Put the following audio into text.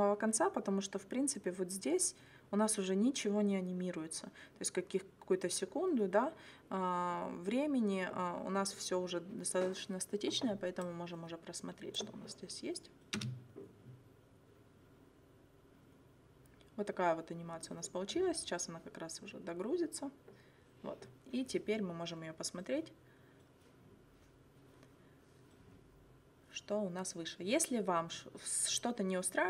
конца, потому что, в принципе, вот здесь у нас уже ничего не анимируется. То есть какую-то секунду, да, времени у нас все уже достаточно статичное, поэтому можем уже просмотреть, что у нас здесь есть. Вот такая вот анимация у нас получилась. Сейчас она как раз уже догрузится. Вот. И теперь мы можем ее посмотреть, что у нас вышло. Если вам что-то не устраивает,